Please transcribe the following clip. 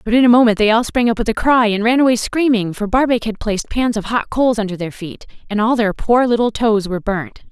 But in a moment they all sprang up with a cry and ran away screaming, for Barbaik had placed pans of hot coals under their feet, and all their poor little toes were burnt.